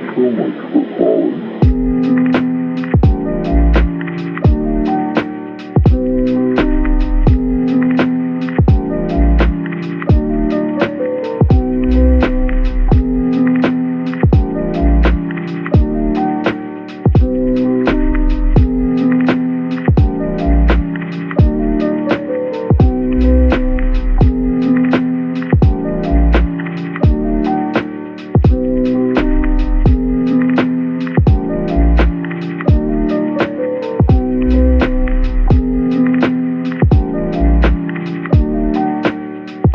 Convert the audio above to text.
So much for calling.